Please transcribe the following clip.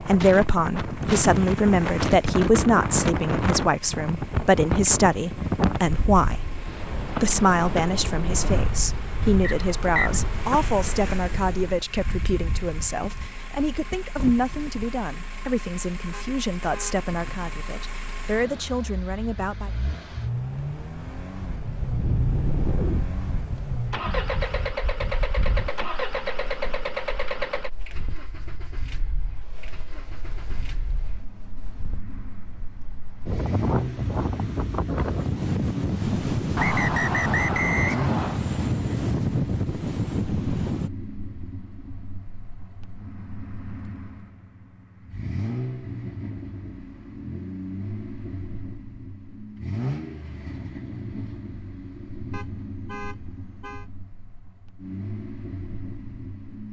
and thereupon he suddenly remembered that he was not sleeping in his wife's room, but in his study. And why? The smile vanished from his face. He knitted his brows. "Awful," Stepan Arkadyevitch kept repeating to himself, and he could think of nothing to be done. Everything's in confusion, thought Stepan Arkadyevitch. There are the children running about by...